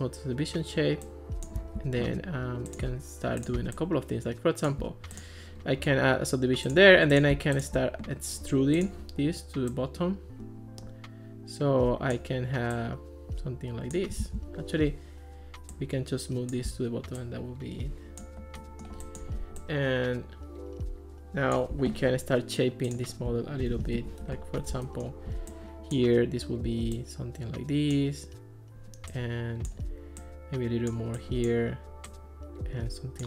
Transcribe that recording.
go to the vision shape, and then I can start doing a couple of things. Like for example, I can add a subdivision there, and then I can start extruding this to the bottom. So I can have something like this. Actually, we can just move this to the bottom, and that will be it. And now we can start shaping this model a little bit. Like for example, here this will be something like this, and maybe a little more here, and something